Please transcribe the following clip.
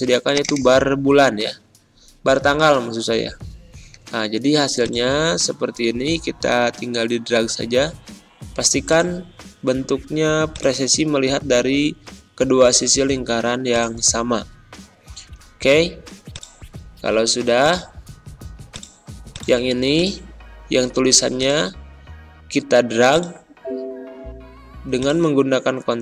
sediakan itu bar bulan ya, bar tanggal maksud saya. Nah, jadi hasilnya seperti ini, kita tinggal di drag saja. Pastikan bentuknya presisi melihat dari kedua sisi lingkaran yang sama. Oke, kalau sudah, yang ini yang tulisannya kita drag dengan menggunakan